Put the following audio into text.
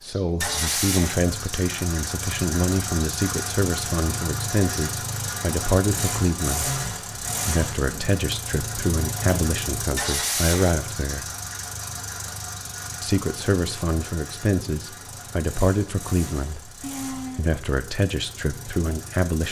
So, receiving transportation and sufficient money from the Secret Service Fund for expenses, I departed for Cleveland. And after a tedious trip through an abolition country, I arrived there. Secret Service Fund for expenses, I departed for Cleveland. And after a tedious trip through an abolition